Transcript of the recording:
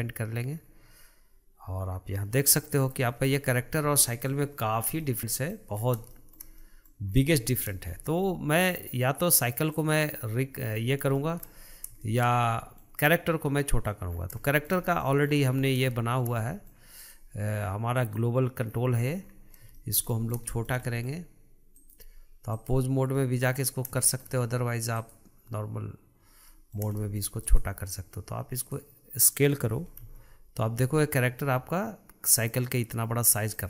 Add कर लेंगे और आप यहाँ देख सकते हो कि आपका ये कैरेक्टर और साइकिल में काफ़ी डिफरेंस है, बहुत बिगेस्ट डिफरेंट है। तो मैं या तो साइकिल को मैं ये करूँगा या कैरेक्टर को मैं छोटा करूँगा। तो कैरेक्टर का ऑलरेडी हमने ये बना हुआ है, हमारा ग्लोबल कंट्रोल है, इसको हम लोग छोटा करेंगे। तो आप पोज मोड में भी जाके इसको कर सकते हो, अदरवाइज़ आप नॉर्मल मोड में भी इसको छोटा कर सकते हो। तो आप इसको स्केल करो तो आप देखो ये कैरेक्टर आपका साइकिल के इतना बड़ा साइज कर